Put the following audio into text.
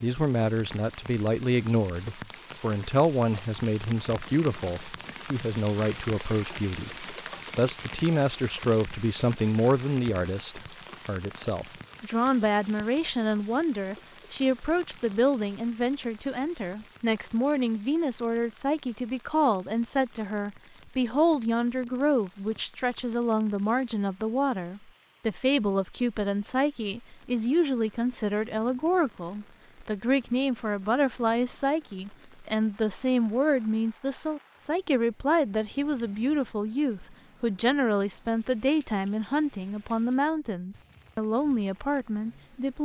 These were matters not to be lightly ignored, for until one has made himself beautiful, he has no right to approach beauty. Thus the tea-master strove to be something more than the artist, art itself. Drawn by admiration and wonder, she approached the building and ventured to enter. Next morning Venus ordered Psyche to be called, and said to her, "Behold yonder grove, which stretches along the margin of the water." The fable of Cupid and Psyche is usually considered allegorical. The Greek name for a butterfly is Psyche, and the same word means the soul. Psyche replied that he was a beautiful youth, who generally spent the daytime in hunting upon the mountains. In a lonely apartment,